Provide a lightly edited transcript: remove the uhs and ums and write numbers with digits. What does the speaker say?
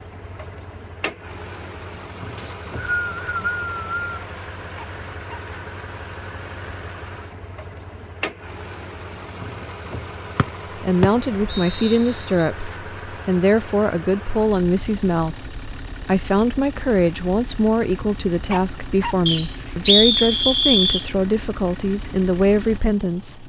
and mounted with my feet in the stirrups, and therefore a good pull on Missy's mouth, I found my courage once more equal to the task before me. A very dreadful thing to throw difficulties in the way of repentance,